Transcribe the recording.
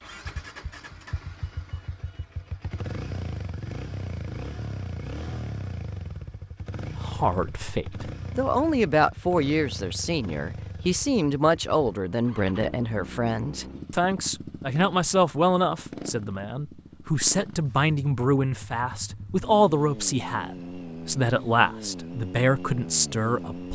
Hard fate. Though only about 4 years their senior, he seemed much older than Brenda and her friend. "Thanks, I can help myself well enough," said the man, who set to binding Bruin fast with all the ropes he had, so that at last the bear couldn't stir a